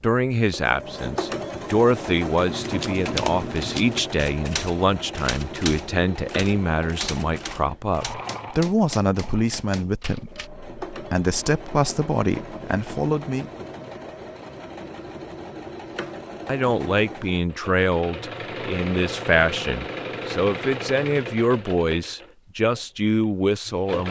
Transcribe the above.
During his absence, Dorothy was to be at the office each day until lunchtime to attend to any matters that might crop up. There was another policeman with him, and they stepped past the body and followed me. I don't like being trailed in this fashion, so if it's any of your boys, just you whistle a